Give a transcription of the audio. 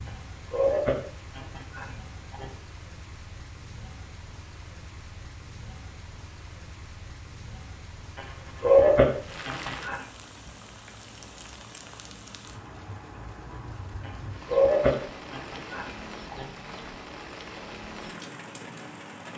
(no speech)